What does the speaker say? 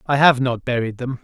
I have not buried them.